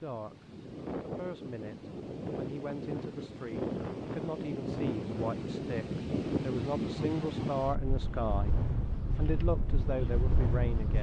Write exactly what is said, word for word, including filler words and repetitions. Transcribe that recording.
dark. The first minute, when he went into the street, he could not even see his white stick. There was not a single star in the sky, and it looked as though there would be rain again.